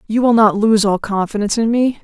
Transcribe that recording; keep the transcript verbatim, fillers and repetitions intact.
You will not lose all confidence in me?